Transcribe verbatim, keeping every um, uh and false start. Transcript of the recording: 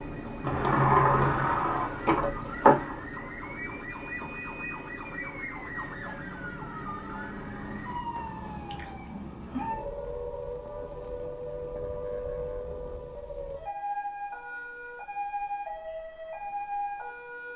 (no speech)